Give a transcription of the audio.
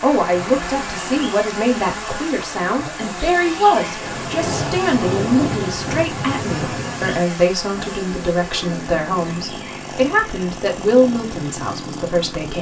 Oh, I looked up to see what had made that queer sound, and there he was, just standing and looking straight at me, as they sauntered in the direction of their homes. It happened that Will Milton's house was the first they came.